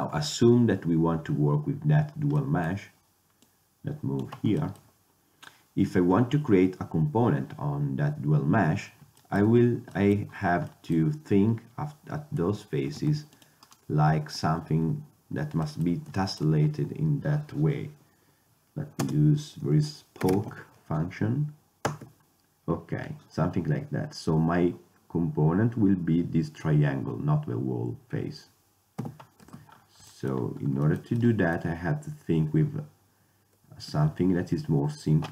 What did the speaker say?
assume that we want to work with that dual mesh. Let's move here. If I want to create a component on that dual mesh, I have to think at those faces like something that must be tessellated in that way. Let's use this poke function. Okay, something like that. So my component will be this triangle, not the whole face. So in order to do that, I have to think with something that is more simple.